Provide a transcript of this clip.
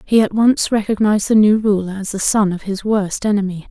He at once recognized the new ruler as the son of his worst enemy.